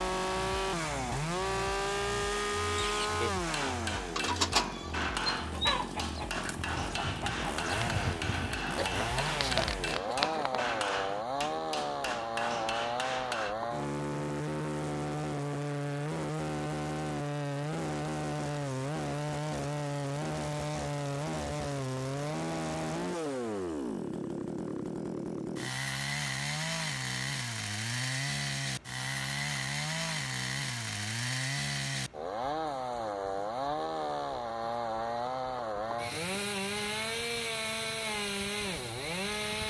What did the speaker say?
(no speech)